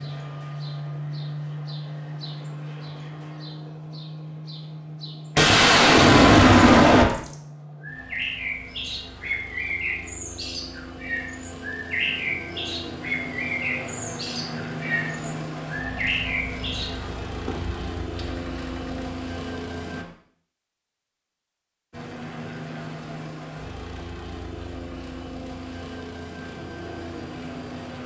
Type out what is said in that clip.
(no speech)